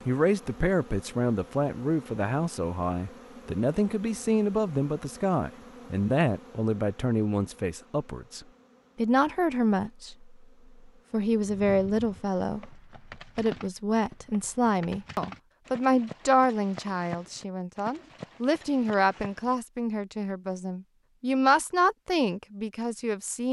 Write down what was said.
He raised the parapets round the flat roof of the house so high that nothing could be seen above them but the sky, and that only by turning one's face upwards. It did not hurt her much, for he was a very little fellow, but it was wet and slimy. "Oh, but my darling child," she went on, lifting her up and clasping her to her bosom, "you must not think, because you have seen